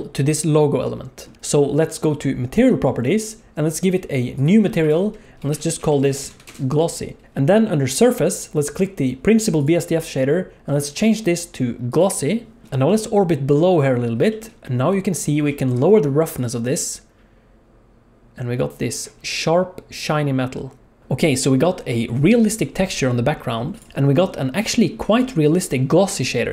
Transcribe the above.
to this logo element. So let's go to material properties and let's give it a new material and let's just call this glossy. And then under surface, let's click the Principled BSDF shader and let's change this to glossy. And now let's orbit below here a little bit. And now you can see we can lower the roughness of this. And we got this sharp, shiny metal. Okay, so we got a realistic texture on the background and we got an actually quite realistic glossy shader.